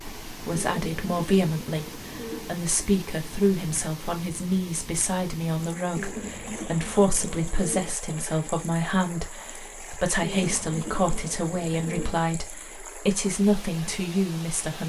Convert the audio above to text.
was added more vehemently, and the speaker threw himself on his knees beside me on the rug, and forcibly possessed himself of my hand, but I hastily caught it away and replied, "It is nothing to you, Mr. Hunt.